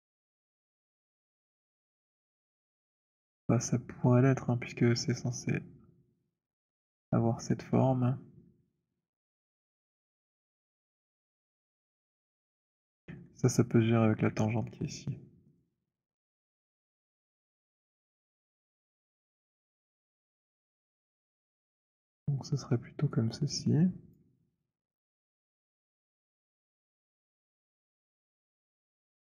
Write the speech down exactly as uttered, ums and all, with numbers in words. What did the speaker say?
Bah, ça pourrait l'être, hein, puisque c'est censé avoir cette forme. Ça, ça peut se gérer avec la tangente qui est ici. Donc ce serait plutôt comme ceci.